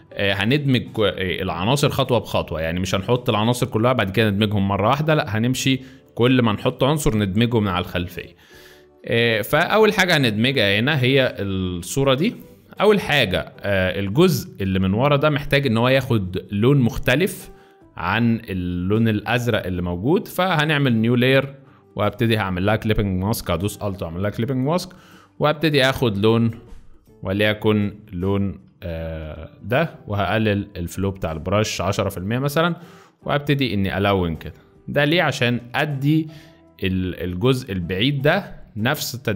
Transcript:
هندمج العناصر خطوه بخطوه، يعني مش هنحط العناصر كلها بعد كده ندمجهم مره واحده، لا هنمشي كل ما نحط عنصر ندمجه من على الخلفيه. فاول حاجه هندمجها هنا هي الصوره دي. اول حاجه الجزء اللي من ورا ده محتاج ان هو ياخد لون مختلف عن اللون الازرق اللي موجود، فهنعمل نيو لاير وابتدي هعمل لها كليبنج ماسك، هدوس الت واعمل لها كليبنج ماسك وابتدي اخد لون وليكن لون ده، وهقلل الفلو بتاع البراش 10% مثلا، وابتدي اني الون كده. ده ليه؟ عشان ادي الجزء البعيد ده نفس